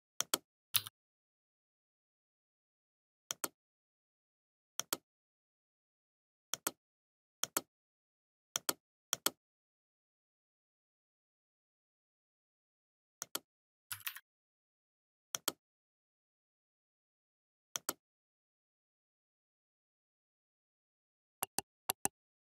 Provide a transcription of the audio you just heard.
(no speech)